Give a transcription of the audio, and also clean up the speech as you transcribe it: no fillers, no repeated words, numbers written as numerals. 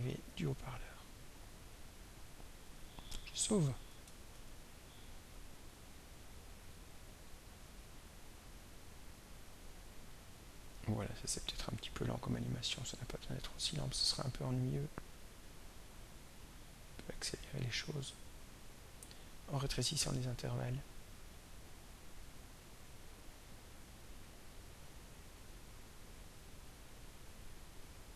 du haut-parleur. Je sauve. Voilà, ça c'est peut-être un petit peu lent comme animation, ça n'a pas besoin d'être aussi lent, ce serait un peu ennuyeux. On peut accélérer les choses en rétrécissant les intervalles.